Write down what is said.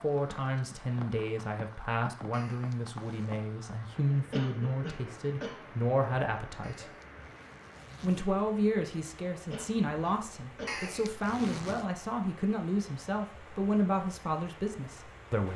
4 times 10 days I have passed wandering this woody maze, and human food nor tasted, nor had appetite. When 12 years he scarce had seen, I lost him, but so found as well I saw he could not lose himself, but went about his father's business.